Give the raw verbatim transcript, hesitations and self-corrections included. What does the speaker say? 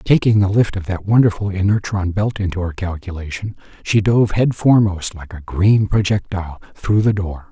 Taking the lift of that wonderful inertron belt into her calculation, she dove head foremost like a green projectile through the door.